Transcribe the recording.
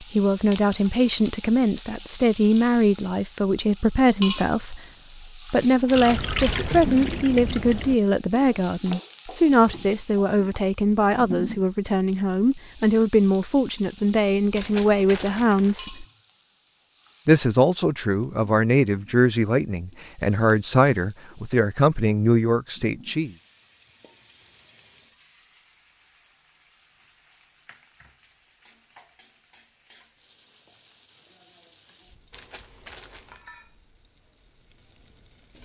He was no doubt impatient to commence that steady married life for which he had prepared himself, but nevertheless, just at present, he lived a good deal at the Bear Garden. Soon after this they were overtaken by others who were returning home, and who had been more fortunate than they in getting away with the hounds. This is also true of our native Jersey Lightning and hard cider with their accompanying New York State cheese.